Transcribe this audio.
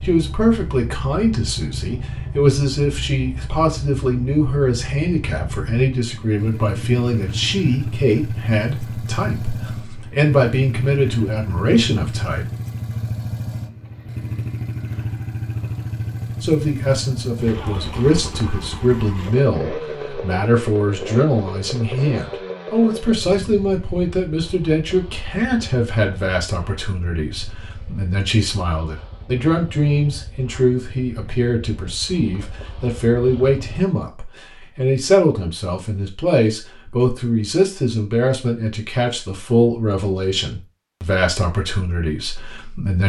She was perfectly kind to Susie. It was as if she positively knew her as handicapped for any disagreement by feeling that she, Kate, had type, and by being committed to admiration of type. So the essence of it was grist to his scribbling mill, matter for his journalizing hand. Oh, it's precisely my point that Mr. Densher can't have had vast opportunities. And then she smiled. They dreamt dreams. In truth, he appeared to perceive that fairly waked him up, and he settled himself in his place, both to resist his embarrassment and to catch the full revelation. Vast opportunities. And then